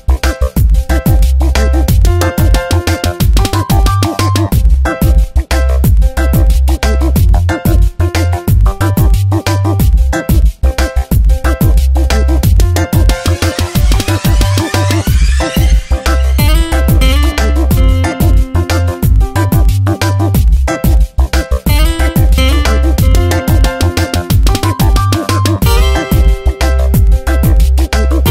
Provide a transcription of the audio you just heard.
(no speech)